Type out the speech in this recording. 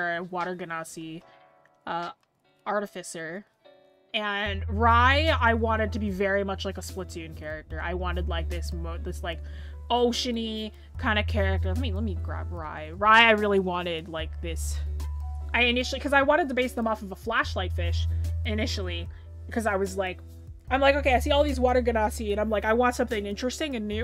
Water Genasi Artificer. And Rai, I wanted to be very much like a Splatoon character. I wanted like this like oceany kind of character. Let me grab Rai. Rai, I really wanted like this. I initially, because I wanted to base them off of a flashlight fish initially, because I'm like, okay, I see all these Water Genasi, and I'm like, I want something interesting and new.